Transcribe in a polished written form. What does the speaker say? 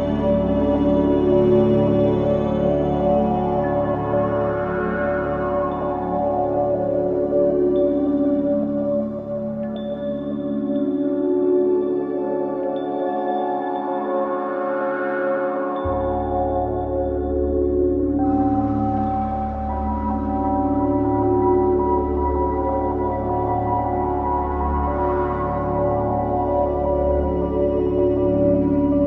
(no speech)